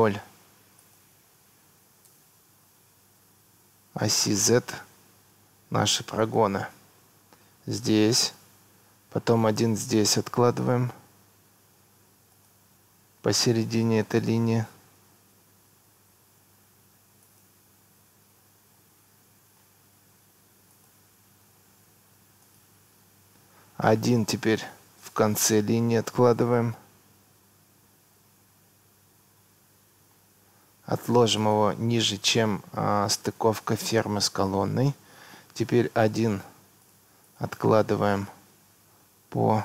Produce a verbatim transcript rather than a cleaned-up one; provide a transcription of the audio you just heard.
ноль. Оси Z наши прогоны. Здесь. Потом один здесь откладываем. Посередине этой линии. Один теперь в конце линии откладываем. Отложим его ниже, чем а, стыковка фермы с колонной. Теперь один откладываем по